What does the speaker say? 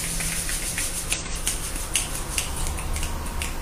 (no speech)